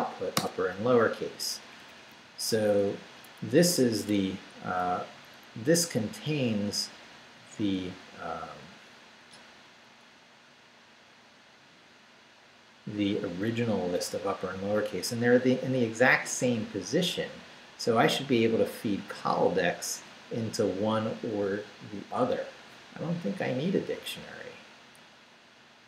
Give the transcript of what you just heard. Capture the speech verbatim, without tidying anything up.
output, upper and lowercase. So this is the uh, this contains the um, the original list of upper and lowercase, and they're the, in the exact same position. So I should be able to feed colodex into one or the other. I don't think I need a dictionary.